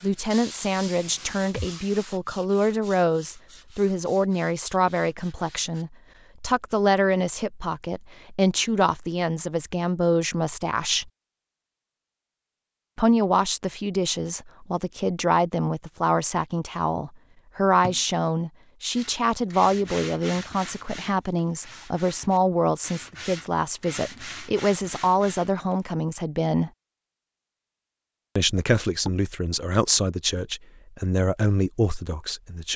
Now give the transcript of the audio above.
Lieutenant Sandridge turned a beautiful couleur de rose through his ordinary strawberry complexion, tucked the letter in his hip pocket, and chewed off the ends of his gamboge mustache. Ponya washed the few dishes while the kid dried them with the flour-sacking towel. Her eyes shone. She chatted volubly of the inconsequent happenings of her small world since the kid's last visit. It was as all his other homecomings had been. The Catholics and Lutherans are outside the church, and there are only Orthodox in the church.